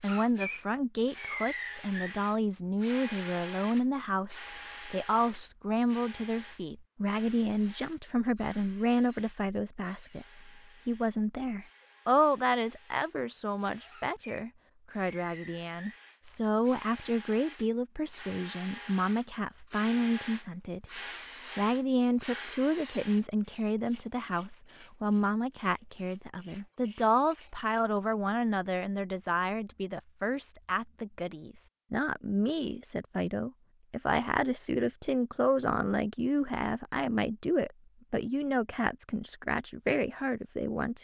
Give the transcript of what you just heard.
and when the front gate clicked and the dollies knew they were alone in the house, they all scrambled to their feet. Raggedy Ann jumped from her bed and ran over to Fido's basket. He wasn't there. "Oh, that is ever so much better," cried Raggedy Ann. So, after a great deal of persuasion, Mama Cat finally consented. Raggedy Ann took 2 of the kittens and carried them to the house, while Mama Cat carried the other. The dolls piled over one another in their desire to be the first at the goodies. "Not me," said Fido. "If I had a suit of tin clothes on like you have, I might do it. But you know cats can scratch very hard if they want